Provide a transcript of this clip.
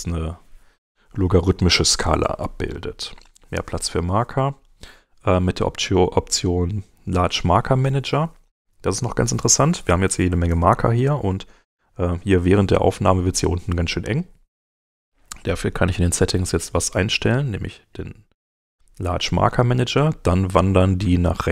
eine logarithmische Skala abbildet. Mehr Platz für Marker mit der Option Large Marker Manager. Das ist noch ganz interessant. Wir haben jetzt jede Menge Marker hier und hier während der Aufnahme wird es hier unten ganz schön eng. Dafür kann ich in den Settings jetzt was einstellen, nämlich den Large Marker Manager. Dann wandern die nach